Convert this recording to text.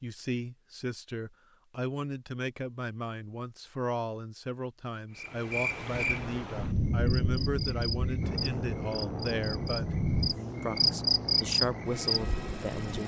You see, sister, I wanted to make up my mind once for all, and several times I walked by the Neva. I remember that I wanted to end it all there, but... Brox. The sharp whistle of the engine